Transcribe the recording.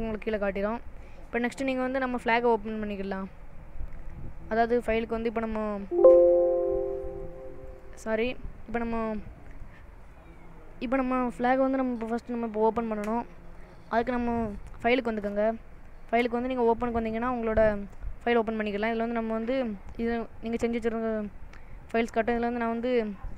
உங்களுக்கு கீழே காட்டிடும். இப்போ நெக்ஸ்ட்டு நீங்கள் வந்து நம்ம ஃப்ளாகை ஓப்பன் பண்ணிக்கலாம். அதாவது ஃபைலுக்கு வந்து இப்போ நம்ம ஃப்ளாகை வந்து நம்ம இப்போ ஃபஸ்ட்டு நம்ம இப்போ ஓப்பன் பண்ணணும். அதுக்கு நம்ம ஃபைலுக்கு வந்துக்கோங்க. ஃபைலுக்கு வந்து நீங்கள் ஓப்பனுக்கு வந்தீங்கன்னா உங்களோட ஃபைல் ஓப்பன் பண்ணிக்கலாம். இதில் வந்து நம்ம வந்து இது நீங்கள் செஞ்சு வச்சுருக்க ஃபைல்ஸ் காட்டும். இதில் வந்து நான் வந்து